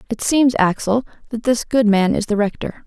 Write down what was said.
It seems, Axel, that this good man is the rector.